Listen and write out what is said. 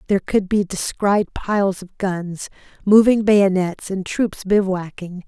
There could be descried piles of guns, moving bayonets, and troops bivouacking.